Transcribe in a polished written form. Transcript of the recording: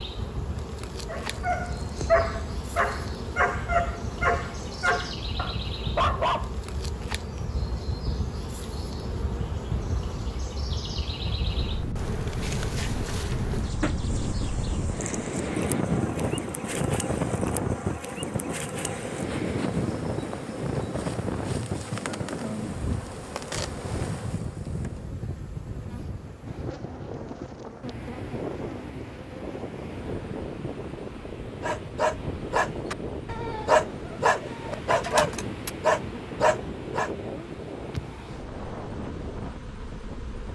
(no speech)